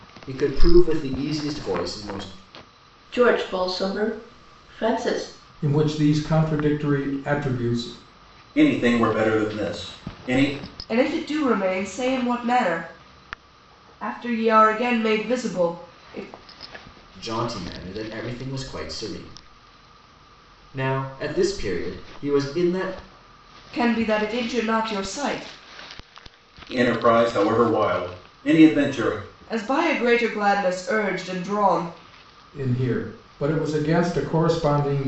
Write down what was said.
He could prove with the easiest voice and most... George Bolsover, Francis. In which these contradictory attributes... Anything were better than this. Any... And if it do remain, say in what manner. After ye are again made visible, it... Jaunty manner that everything was quite serene. Now, at this period, he was in that... Can be that it injure not your sight. Enterprise, however wild, any adventure... As by a greater gladness urged and drawn. In here, but it was against a corresponding